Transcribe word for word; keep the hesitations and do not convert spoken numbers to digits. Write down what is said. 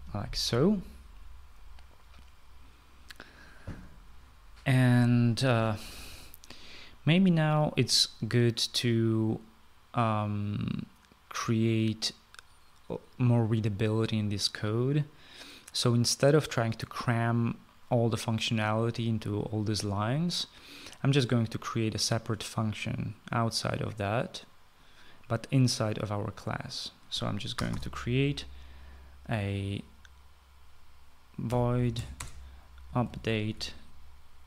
like so. And uh, maybe now it's good to um, create more readability in this code. So instead of trying to cram all the functionality into all these lines, I'm just going to create a separate function outside of that, but inside of our class. So I'm just going to create a void update